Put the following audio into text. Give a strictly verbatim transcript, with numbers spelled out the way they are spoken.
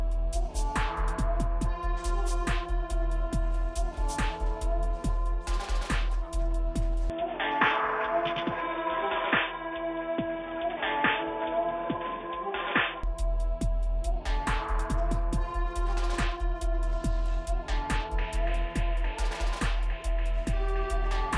(no speech)